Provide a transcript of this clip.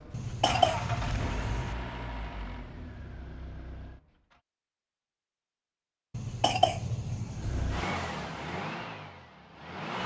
(no speech)